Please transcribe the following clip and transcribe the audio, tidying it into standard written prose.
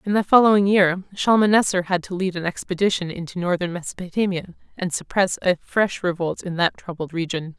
In the following year, Shalmaneser had to lead an expedition into northern Mesopotamia and suppress a fresh revolt in that troubled region.